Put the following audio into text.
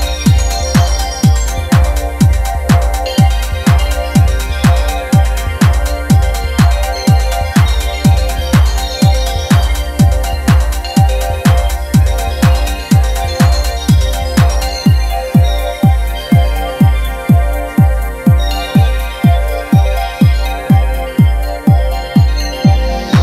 (no speech)